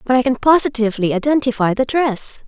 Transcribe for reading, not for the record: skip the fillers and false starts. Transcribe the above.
but I can positively identify the dress.